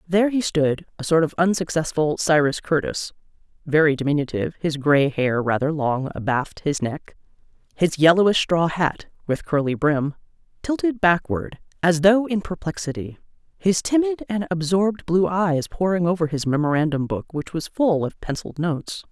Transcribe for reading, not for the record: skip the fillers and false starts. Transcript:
There he stood, a sort of unsuccessful Cyrus Curtis, very diminutive, his gray hair rather long abaft his neck, his yellowish straw hat with curly brim tilted backward, as though in perplexity, his timid and absorbed blue eyes poring over his memorandum book, which was full of penciled notes.